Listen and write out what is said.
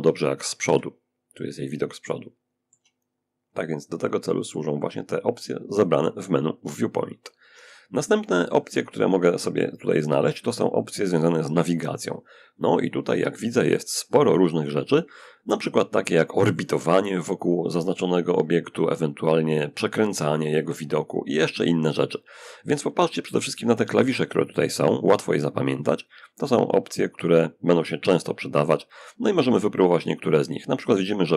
dobrze jak z przodu. Tu jest jej widok z przodu. Tak więc do tego celu służą właśnie te opcje zebrane w menu Viewpoint. Następne opcje, które mogę sobie tutaj znaleźć, to są opcje związane z nawigacją. No i tutaj, jak widzę, jest sporo różnych rzeczy, na przykład takie jak orbitowanie wokół zaznaczonego obiektu, ewentualnie przekręcanie jego widoku i jeszcze inne rzeczy. Więc popatrzcie przede wszystkim na te klawisze, które tutaj są, łatwo je zapamiętać. To są opcje, które będą się często przydawać, no i możemy wypróbować niektóre z nich. Na przykład widzimy, że